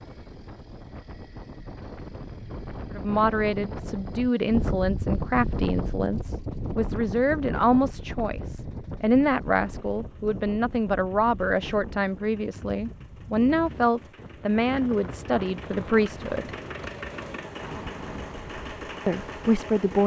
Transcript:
sort of moderated, subdued insolence and crafty insolence, was reserved and almost choice, and in that rascal, who had been nothing but a robber a short time previously, one now felt the man who had studied for the priesthood. "Sir," whispered the boy